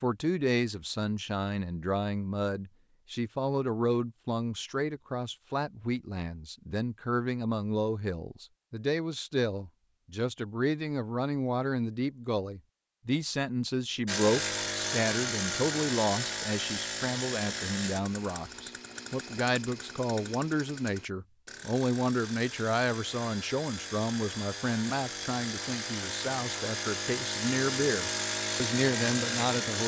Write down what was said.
For 2 days of sunshine and drying mud, she followed a road flung straight across flat wheatlands, then curving among low hills. The day was still, just a breathing of running water in the deep gully. These sentences she broke, scattered, and totally lost as she scrambled after him down the rocks. What the guidebooks call wonders of nature. Only wonder of nature I ever saw in Schoenstrom was my friend Mac trying to think he was soused after a case of near beer. It was near then, but not at the